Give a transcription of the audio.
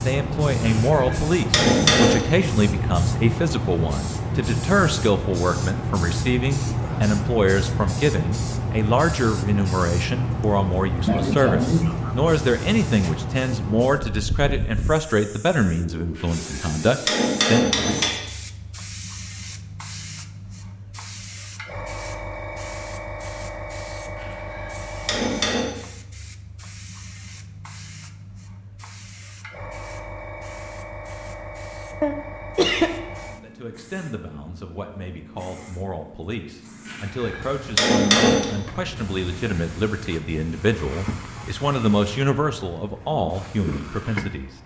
They employ a moral police, which occasionally becomes a physical one, to deter skillful workmen from receiving and employers from giving a larger remuneration for a more useful service. Nor is there anything which tends more to discredit and frustrate the better means of influencing conduct than to extend the bounds of what may be called moral police until it approaches the unquestionably legitimate liberty of the individual is one of the most universal of all human propensities.